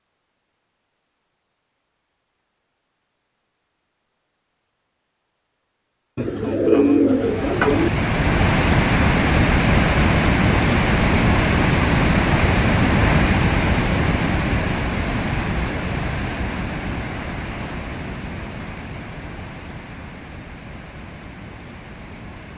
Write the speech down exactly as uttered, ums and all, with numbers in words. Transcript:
(no speech)